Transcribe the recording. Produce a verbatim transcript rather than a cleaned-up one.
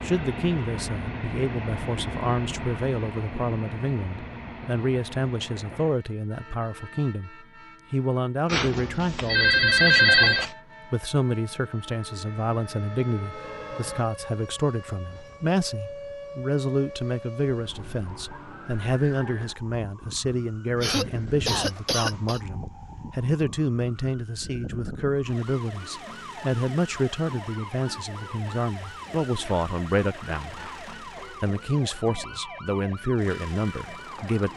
Should the king, they said, be able by force of arms to prevail over the Parliament of England, and re-establish his authority in that powerful kingdom, he will undoubtedly retract all those concessions which, with so many circumstances of violence and indignity, the Scots have extorted from him. Massey, resolute to make a vigorous defense, and having under his command a city and garrison ambitious of the crown of martyrdom, had hitherto maintained the siege with courage and abilities, and had much retarded the advances of the king's army. What was fought on Braddock Down, and the king's forces, though inferior in number, gave a